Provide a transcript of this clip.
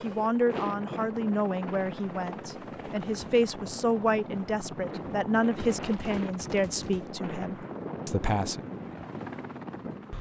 He wandered on hardly knowing where he went, and his face was so white and desperate that none of his companions dared speak to him. The passing.